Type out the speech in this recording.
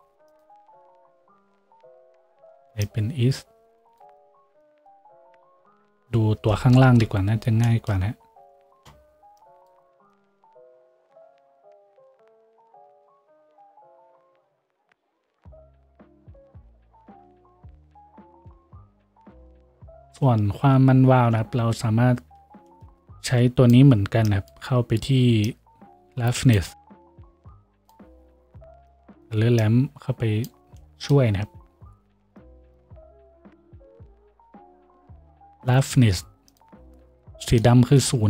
เป็น east ดูตัวข้างล่างดีกว่าน่าจะง่ายกว่านะส่วนความมันวาวนะครับเราสามารถใช้ตัวนี้เหมือนกันนะครับเข้าไปที่ roughness color lamp เข้าไปช่วยนะครับ roughness สีดำคือ0